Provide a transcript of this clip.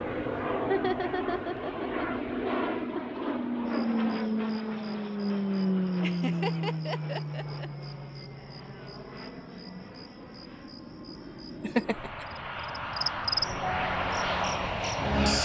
(no speech)